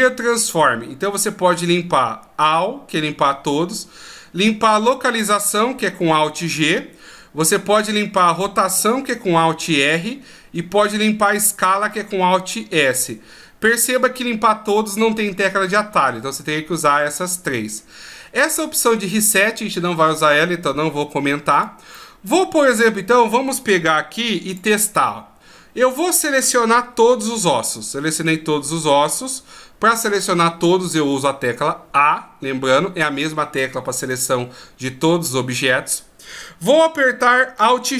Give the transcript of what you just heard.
transform. Então você pode limpar all, que é limpar todos, limpar a localização, que é com Alt G, você pode limpar a rotação, que é com Alt R, e pode limpar a escala, que é com Alt S. Perceba que limpar todos não tem tecla de atalho, então você tem que usar essas três. Essa opção de reset, a gente não vai usar ela, então não vou comentar. Vou, por exemplo, então, vamos pegar aqui e testar. Eu vou selecionar todos os ossos. Selecionei todos os ossos. Para selecionar todos, eu uso a tecla A. Lembrando, é a mesma tecla para seleção de todos os objetos. Vou apertar Alt